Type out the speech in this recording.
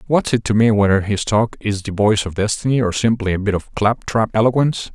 What's it to me whether his talk is the voice of destiny or simply a bit of claptrap eloquence?